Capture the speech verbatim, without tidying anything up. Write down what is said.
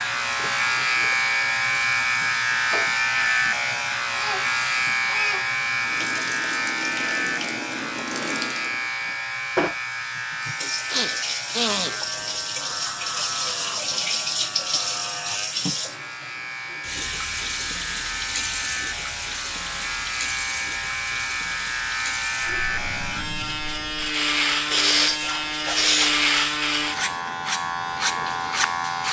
(no speech)